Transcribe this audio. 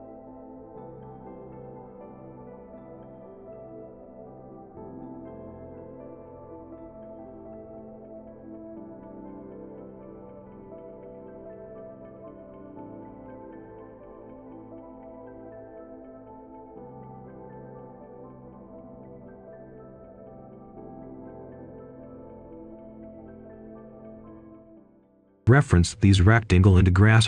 Reference these rectangle into grass